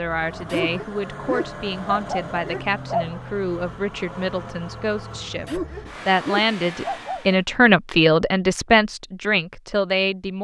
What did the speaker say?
there are today who would court being haunted by the captain and crew of Richard Middleton's ghost ship that landed in a turnip field and dispensed drink till they